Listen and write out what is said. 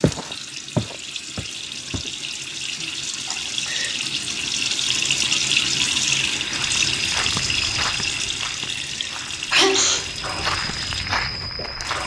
(no speech)